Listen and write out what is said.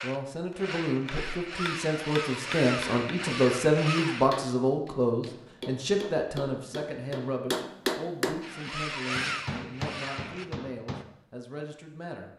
Well, Senator Balloon put 15 cents worth of stamps on each of those 7 huge boxes of old clothes and shipped that ton of second-hand rubbish, old boots and pantaloons, and whatnot through the mail as registered matter.